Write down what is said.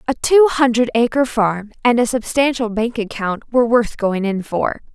A 200-acre farm and a substantial bank account were worth going in for.